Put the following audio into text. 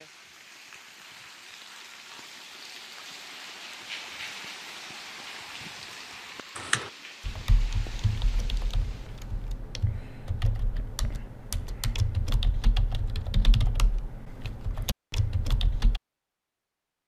(no speech)